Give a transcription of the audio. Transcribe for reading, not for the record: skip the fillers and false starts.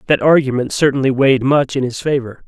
That argument certainly weighed much in his favor.